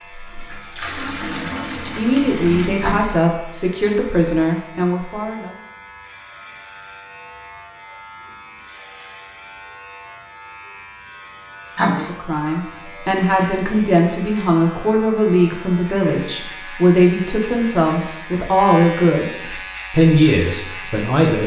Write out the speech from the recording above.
Immediately they packed up, secured the prisoner, and were far enough. The crime, and had been condemned to be hung a quarter of a league from the village, where they betook themselves with all their goods. 10 years, when either